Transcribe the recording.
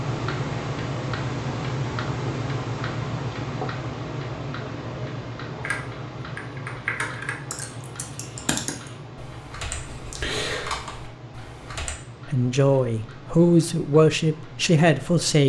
Enjoy, whose worship she had forsaken.